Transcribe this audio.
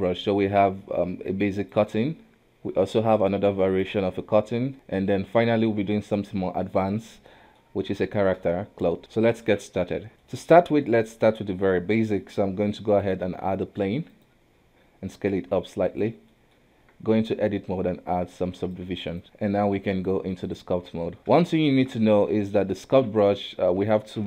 brush. So we have a basic cutting. We also have another variation of a cutting, and then finally we'll be doing something more advanced, which is a character cloth. So let's get started. To start with, let's start with the very basic. So I'm going to go ahead and add a plane and scale it up slightly. Going to edit mode and add some subdivision, and now we can go into the sculpt mode. One thing you need to know is that the sculpt brush, we have two